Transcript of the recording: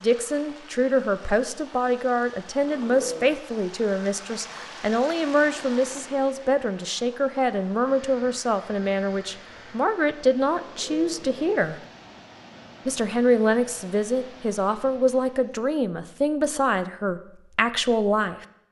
Dixon, true to her post of bodyguard, attended most faithfully to her mistress, and only emerged from Mrs. Hale's bedroom to shake her head and murmur to herself in a manner which Margaret did not choose to hear. Mr. Henry Lennox's visit, his offer, was like a dream, a thing beside her actual life.